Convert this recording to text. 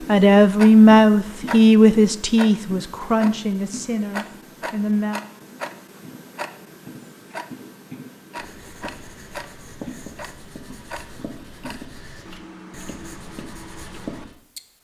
At every mouth he with his teeth was crunching a sinner in the mouth.